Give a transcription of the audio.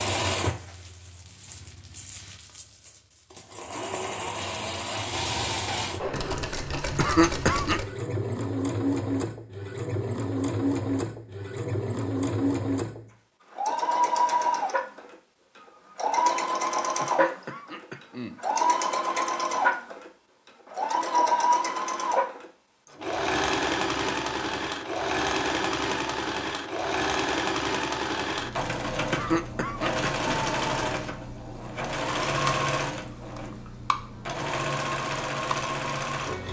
(no speech)